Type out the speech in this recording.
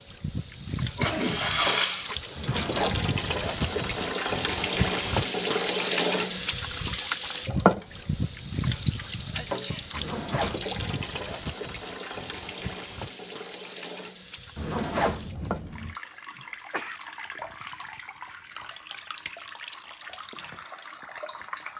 (no speech)